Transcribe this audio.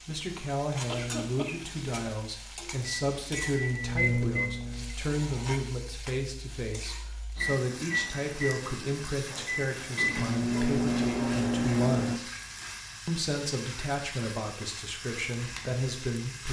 Mr. Callahan removed the 2 dials and substituting type wheels turned the movements face to face so that each type wheel could imprint its characters upon the paper tape in 2 lines. Some sense of detachment about this description that has been